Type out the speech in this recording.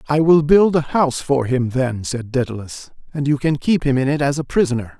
"I will build a house for him then," said Daedalus, "and you can keep him in it as a prisoner."